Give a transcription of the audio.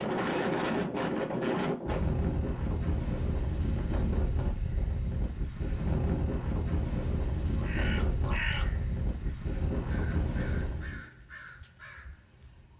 (no speech)